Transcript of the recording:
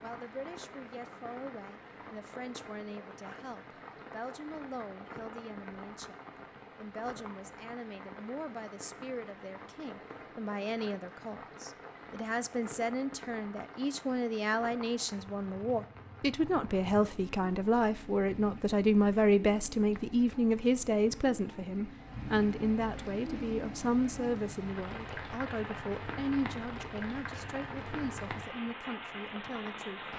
While the British were yet far away, and the French were unable to help, Belgium alone held the enemy in check; and Belgium was animated more by the spirit of their king than by any other cause. It has been said in turn that each one of the allied nations won the war. It would not be a healthy kind of life were it not that I do my very best to make the evening of his days pleasant for him, and in that way to be of some service in the world. I'll go before any judge or magistrate or police officer in the country and tell the truth.